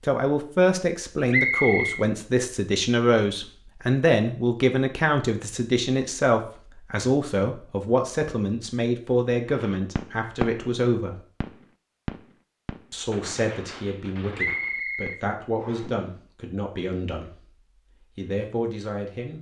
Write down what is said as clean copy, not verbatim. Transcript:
So I will first explain the cause whence this sedition arose, and then will give an account of the sedition itself, as also of what settlements made for their government after it was over. Saul said that he had been wicked, but that what was done could not be undone. He therefore desired him